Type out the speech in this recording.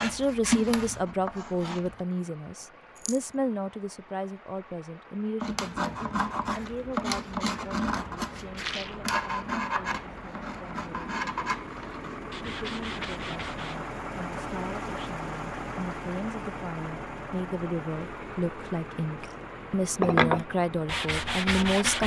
Instead of receiving this abrupt proposal with uneasiness, Miss Milner, to the surprise of all present, immediately consented, and gave her guardian an opportunity of saying several of the unfamiliar things upon hearing the beginning of the first when the stars were shining and the flames of the fire made the river look like ink. Miss Milner, cried Dorothy, and in the most